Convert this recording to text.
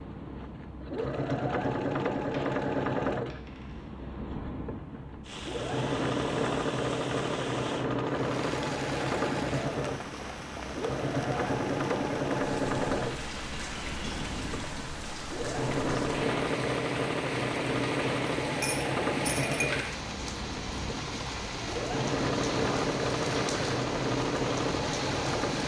(no speech)